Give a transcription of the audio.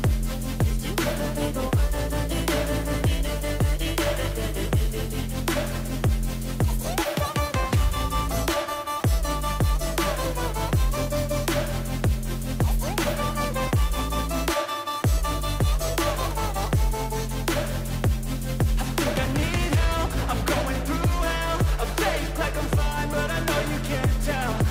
(no speech)